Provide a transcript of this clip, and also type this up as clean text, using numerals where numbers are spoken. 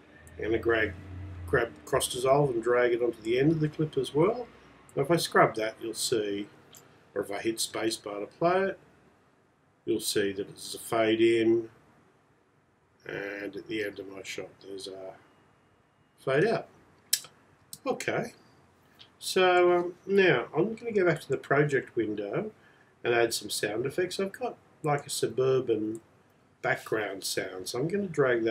I'm going to grab Cross Dissolve and drag it onto the end of the clip as well. Now if I scrub that, you'll see, or if I hit spacebar to play it, you'll see that there's a fade in, and at the end of my shot there's a fade out. Okay, so now I'm going to go back to the project window and add some sound effects. I've got like a suburban background sound, so I'm going to drag that